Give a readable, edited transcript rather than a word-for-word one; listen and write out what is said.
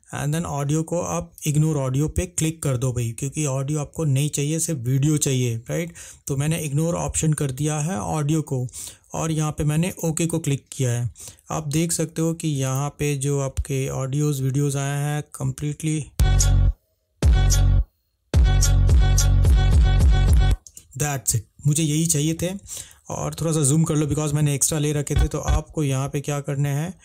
And then audio को आप ignore audio पे क्लिक कर दो भाई, क्योंकि ऑडियो आपको नहीं चाहिए, सिर्फ वीडियो चाहिए, राइट। तो मैंने इग्नोर ऑप्शन कर दिया है ऑडियो को और यहाँ पे मैंने ओके को क्लिक किया है। आप देख सकते हो कि यहाँ पे जो आपके ऑडियोज़ वीडियोज़ आए हैं कम्प्लीटली दैट्स इट, मुझे यही चाहिए थे। और थोड़ा सा जूम कर लो बिकॉज मैंने एक्स्ट्रा ले रखे थे। तो आपको यहाँ पे क्या करने हैं,